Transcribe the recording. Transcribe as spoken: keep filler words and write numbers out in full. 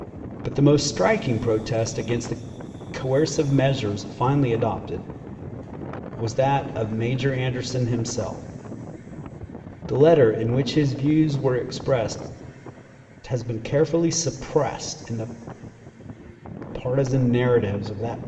But the most striking protest against the coercive measures finally adopted was that of Major Anderson himself. The letter in which his views were expressed has been carefully suppressed in the partisan narratives of that